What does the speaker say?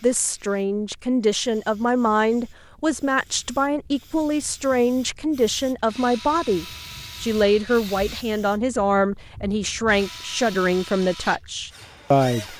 This strange condition of my mind was matched by an equally strange condition of my body. She laid her white hand on his arm, and he shrank, shuddering from the touch.